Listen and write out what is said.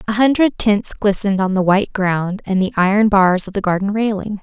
100 tints glistened on the white ground and the iron bars of the garden railing.